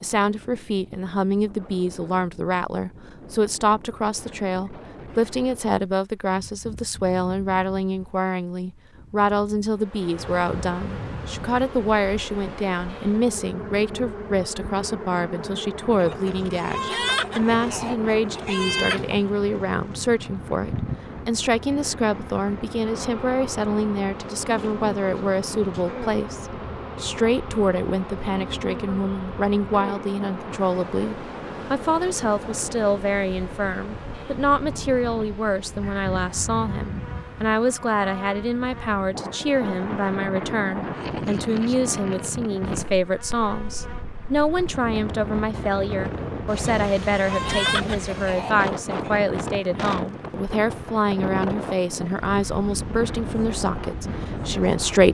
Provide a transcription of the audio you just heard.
The sound of her feet and the humming of the bees alarmed the rattler, so it stopped across the trail, lifting its head above the grasses of the swale and rattling inquiringly, rattled until the bees were outdone. She caught at the wire as she went down, and missing, raked her wrist across a barb until she tore a bleeding gash. The mass of enraged bees darted angrily around, searching for it, and striking the scrub thorn, began a temporary settling there to discover whether it were a suitable place. Straight toward it went the panic-stricken woman, running wildly and uncontrollably. My father's health was still very infirm, but not materially worse than when I last saw him, and I was glad I had it in my power to cheer him by my return, and to amuse him with singing his favorite songs. No one triumphed over my failure, or said I had better have taken his or her advice and quietly stayed at home. With hair flying around her face and her eyes almost bursting from their sockets, she ran straight